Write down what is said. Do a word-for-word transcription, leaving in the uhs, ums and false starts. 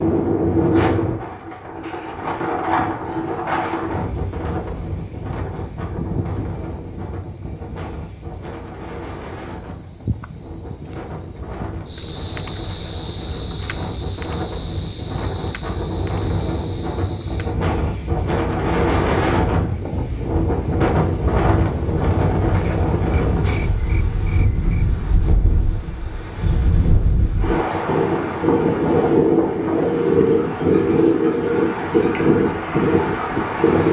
(no speech)